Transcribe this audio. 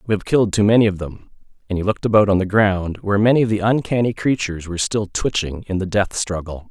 We have killed too many of them." And he looked about on the ground, where many of the uncanny creatures were still twitching in the death struggle.